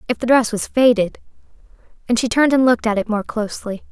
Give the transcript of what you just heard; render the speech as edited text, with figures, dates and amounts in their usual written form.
if the dress was faded, and she turned and looked at it more closely.